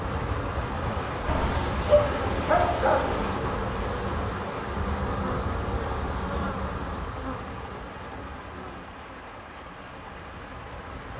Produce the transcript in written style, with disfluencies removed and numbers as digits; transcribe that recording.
(no speech)